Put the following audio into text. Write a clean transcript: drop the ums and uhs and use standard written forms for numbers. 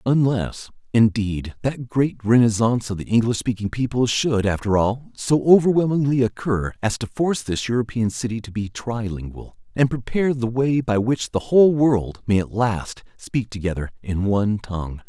Unless, indeed, that great renaissance of the English-speaking peoples should, after all, so overwhelmingly occur as to force this European city to be trilingual and prepare the way by which the whole world may at last speak together in one tongue.